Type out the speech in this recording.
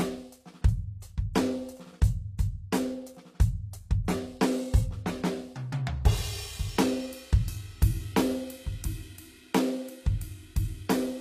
(no speech)